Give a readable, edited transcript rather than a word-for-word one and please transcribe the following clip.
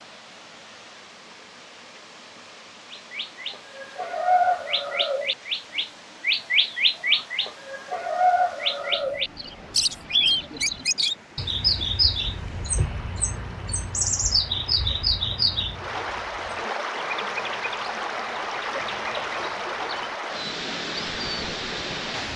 (no speech)